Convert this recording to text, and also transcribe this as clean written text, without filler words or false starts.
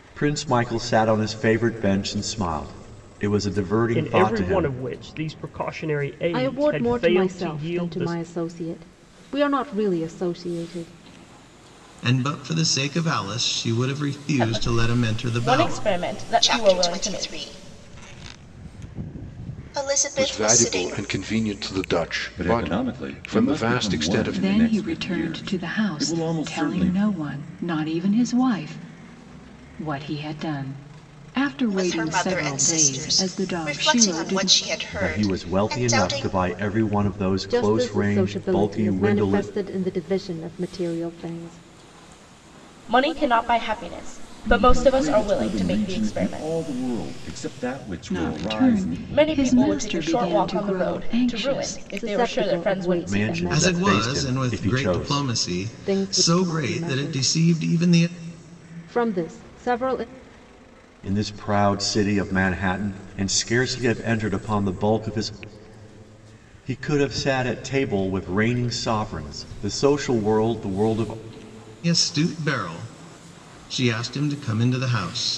Prince Michael sat on his favorite bench and smiled. It was a diverting thought to him. In every one of which these precautionary aids I award more to myself than to my associate. We are not really associated. And but for the sake of Alice, she would have refused to let him enter the bower. One experiment that you were willing to make. Elizabeth was valuable and convenient to the Dutch, but economically, from the vast extent of... Then he returned to the house, telling no one, not even his wife, what he had done. After waiting several days, as the dog Shiro that he was wealthy enough to buy every one of those close-range, bulky, manifested in the division of material things. Money cannot buy happiness, but most of us are willing to make the experiment. All the world, except that which will rise. Many people would take a short walk on the road to ruin if they were sure their friends wouldn't see them. As it was, and with great diplomacy, so great that it deceived even the... From this, several... In this proud city of Manhattan, and scarcely have entered upon the bulk of his... He could have sat at table with reigning sovereigns, the social world, the world of... Astute Beryl. She asked him to come into the house.